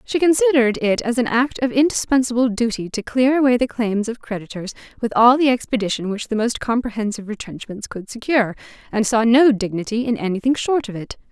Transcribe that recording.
She considered it as an act of indispensable duty to clear away the claims of creditors with all the expedition which the most comprehensive retrenchments could secure, and saw no dignity in anything short of it.